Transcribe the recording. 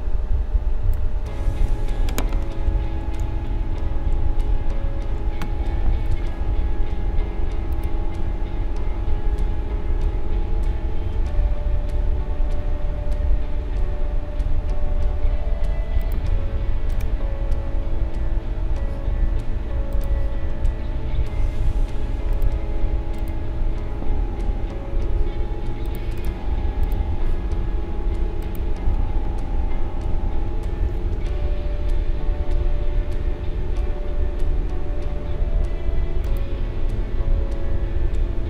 (no speech)